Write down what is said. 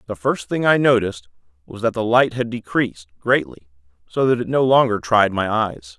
The first thing I noticed was that the light had decreased greatly, so that it no longer tried my eyes.